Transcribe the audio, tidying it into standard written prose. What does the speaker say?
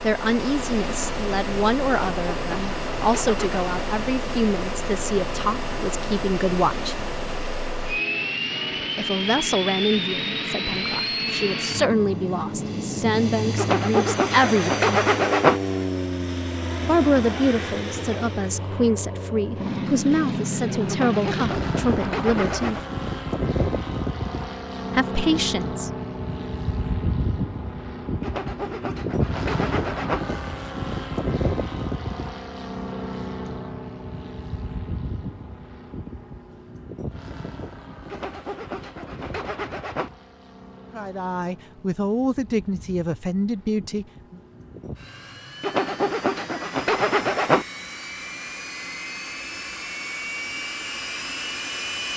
Their uneasiness led one or other of them also to go out every few minutes to see if Top was keeping good watch. If a vessel ran in here, said Pencroft, she would certainly be lost. Sandbanks, reefs, everywhere. Barbara the Beautiful stood up as Queen Set Free, whose mouth is set to a terrible cup, trumpet of liberty. Have patience. Cried I, with all the dignity of offended beauty.